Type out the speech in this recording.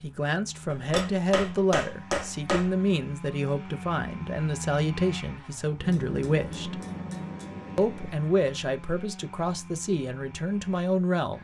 He glanced from head to head of the letter, seeking the means that he hoped to find, and the salutation he so tenderly wished. Hope and wish I purpose to cross the sea and return to my own realm,